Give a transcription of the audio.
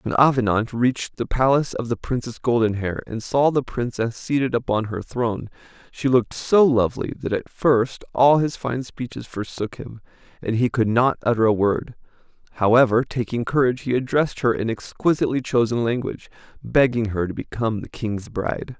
When Avenant reached the palace of the Princess Goldenhair and saw the princess seated upon her throne, she looked so lovely that at first all his fine speeches forsook him, and he could not utter a word. However, taking courage, he addressed her in exquisitely chosen language, begging her to become the king's bride.